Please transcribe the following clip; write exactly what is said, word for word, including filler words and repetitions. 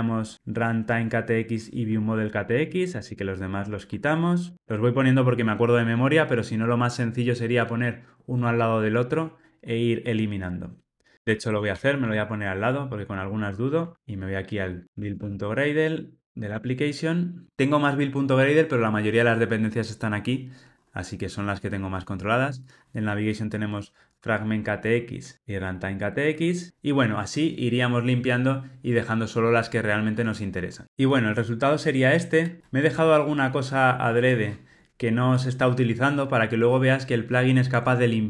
Runtime K T X y ViewModel K T X, así que los demás los quitamos. Los voy poniendo porque me acuerdo de memoria, pero si no, lo más sencillo sería poner uno al lado del otro e ir eliminando. De hecho, lo voy a hacer, me lo voy a poner al lado porque con algunas dudo y me voy aquí al build.gradle de la application. Tengo más build.gradle, pero la mayoría de las dependencias están aquí, así que son las que tengo más controladas. En navigation tenemos fragment K T X y runtime K T X, y bueno, así iríamos limpiando y dejando solo las que realmente nos interesan. Y bueno, el resultado sería este. Me he dejado alguna cosa adrede que no se está utilizando para que luego veas que el plugin es capaz de limpiar